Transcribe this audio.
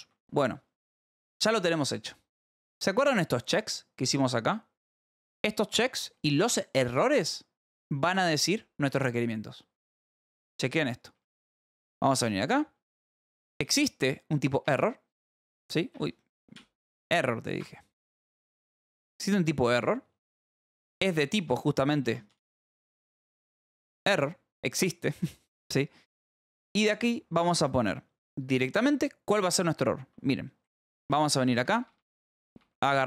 Bueno, ya lo tenemos hecho. ¿Se acuerdan estos checks que hicimos acá? Estos checks y los errores van a decir nuestros requerimientos. Chequen esto. Vamos a venir acá. Existe un tipo error. ¿Sí? Uy. Error te dije. Existe un tipo error. Es de tipo justamente error. Existe. ¿Sí? Y de aquí vamos a poner directamente cuál va a ser nuestro error. Miren. Vamos a venir acá. Agarrar